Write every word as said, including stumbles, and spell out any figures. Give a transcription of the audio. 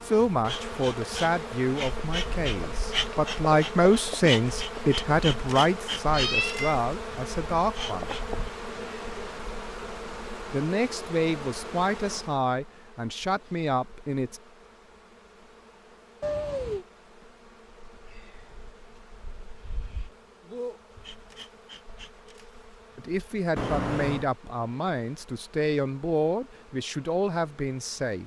so much for the sad view of my case. But like most things, it had a bright side as well as a dark one. The next wave was quite as high and shut me up in its But if we had but made up our minds to stay on board, we should all have been safe.